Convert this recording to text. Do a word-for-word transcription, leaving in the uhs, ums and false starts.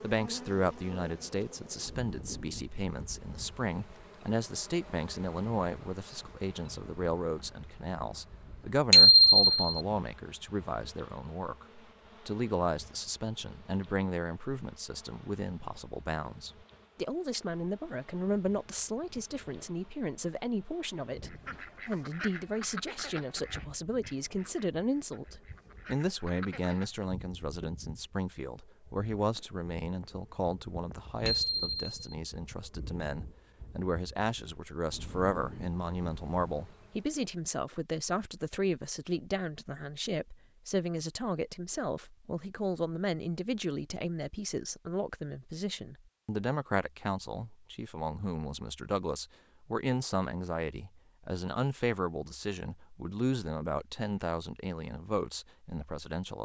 The banks throughout the United States had suspended specie payments in the spring, and as the state banks in Illinois were the fiscal agents of the railroads and canals, the governor called upon the lawmakers to revise their own work, to legalize the suspension, and to bring their improvement system within possible bounds. The oldest man in the borough can remember not the slightest difference in the appearance of any portion of it, and indeed the very suggestion of such a possibility is considered an insult. In this way began Mister Lincoln's residence in Springfield, where he was to remain until called to one of the highest of destinies entrusted to men, and where his ashes were to rest forever in monumental marble. He busied himself with this after the three of us had leaped down to the hand ship, serving as a target himself, while he called on the men individually to aim their pieces and lock them in position. The Democratic Council, chief among whom was Mister Douglas, were in some anxiety, as an unfavorable decision would lose them about ten thousand alien votes in the presidential